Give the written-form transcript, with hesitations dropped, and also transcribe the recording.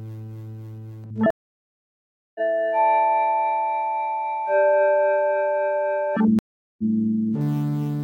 (no speech)